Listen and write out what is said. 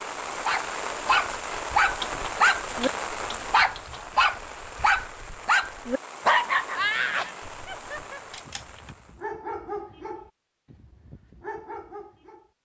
(no speech)